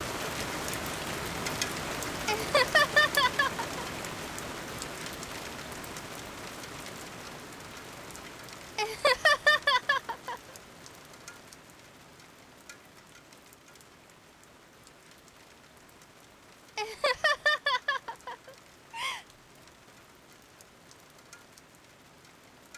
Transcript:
(no speech)